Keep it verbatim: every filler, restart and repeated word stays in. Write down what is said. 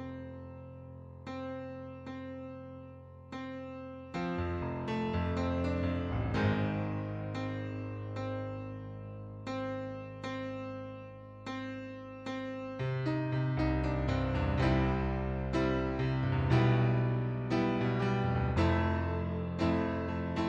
(no speech)